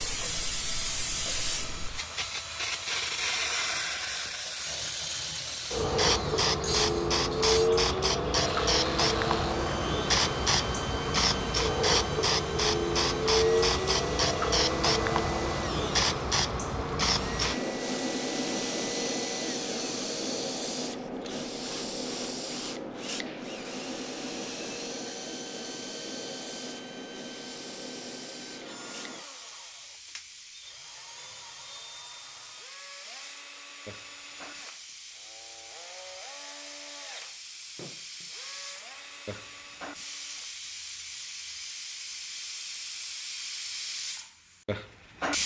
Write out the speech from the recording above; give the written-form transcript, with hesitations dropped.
(no speech)